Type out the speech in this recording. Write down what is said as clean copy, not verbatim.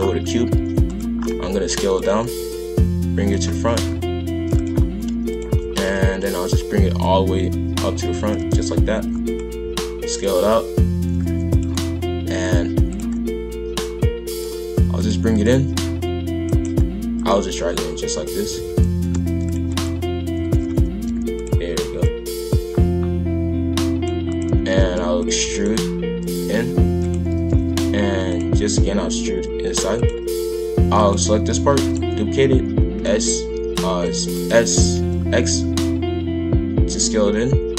Go to cube. I'm gonna scale it down, bring it to the front, and then I'll just bring it all the way up to the front, just like that. Scale it out, and I'll just bring it in. I'll just drag it in just like this. There we go. And I'll extrude in, and just again I'll extrude inside. I'll select this part, duplicate it, X to scale it in,